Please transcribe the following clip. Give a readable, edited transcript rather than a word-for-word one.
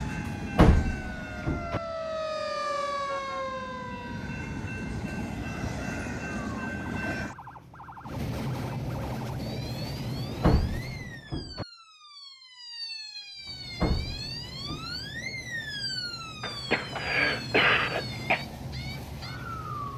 (no speech)